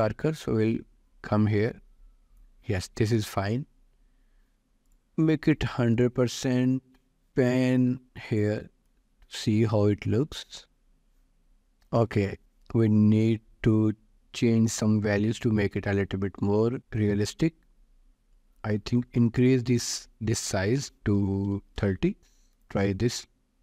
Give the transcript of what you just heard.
marker. So we'll come here. Yes, this is fine. Make it 100%. Pen here. See how it looks. Okay, we need to change some values to make it a little bit more realistic. I think increase this size to 30. Try this.